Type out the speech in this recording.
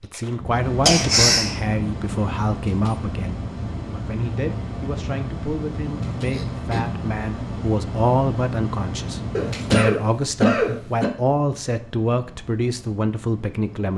It seemed quite a while to Bert and Harry before Hal came up again. But when he did, he was trying to pull with him a big, fat man who was all but unconscious. There Augusta, while all set to work to produce the wonderful picnic lemon